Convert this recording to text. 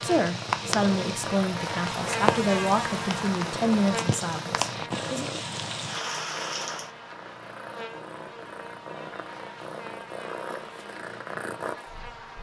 "Sir," suddenly exclaimed the Countess, after their walk had continued 10 minutes in silence.